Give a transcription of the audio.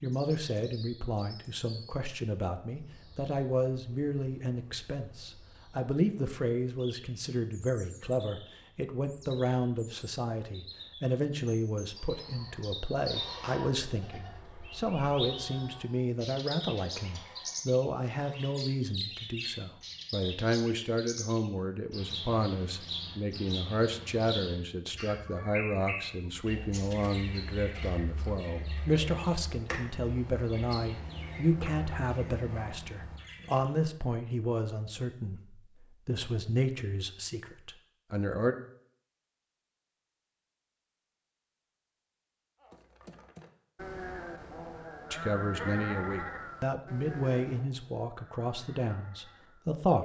Your mother said in reply to some question about me that I was merely an expense. I believe the phrase was considered very clever. It went the round of society, and eventually was put into a play. I was thinking, somehow it seems to me that I rather like him, though I have no reason to do so. By the time we started homeward, it was upon us, making a harsh chatter as it struck the high rocks and sweeping along the drift on the floe. Mr. Hoskyn can tell you better than I. You can't have a better master. On this point he was uncertain. This was nature's secret. Under order. Which covers many a week. About midway in his walk across the downs, the thought